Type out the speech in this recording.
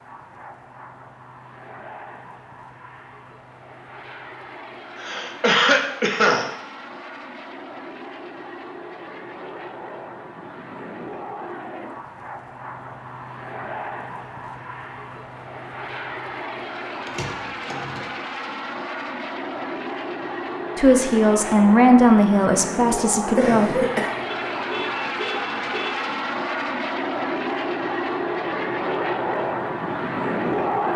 To his heels and ran down the hill as fast as he could go.